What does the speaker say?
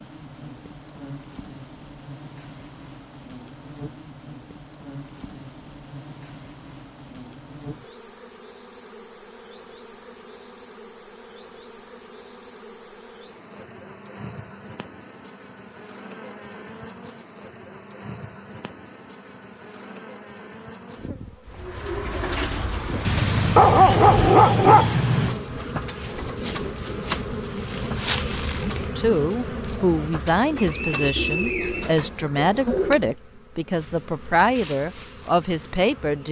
2, who resigned his position as dramatic critic because the proprietor of his paper